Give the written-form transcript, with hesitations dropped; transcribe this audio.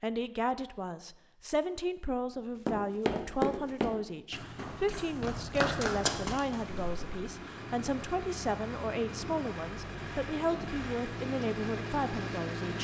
And egad it was. 17 pearls of a value of $1,200 each, 15 worth scarcely less than $900 apiece, and some 27 or 8 smaller ones that we held to be worth in the neighborhood of $500 each.